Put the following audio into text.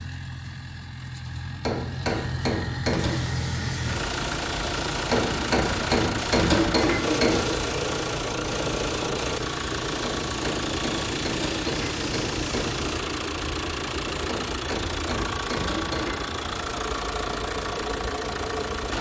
(no speech)